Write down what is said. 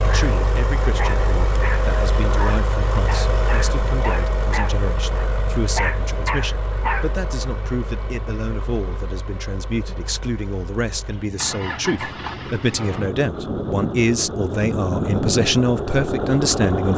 Truly, every Christian belief that has been derived from Christ must have come down to the present generation through a certain transmission. But that does not prove that it alone of all that has been transmuted, excluding all the rest, can be the sole truth, admitting of no doubt one is, or they are, in possession of perfect understanding of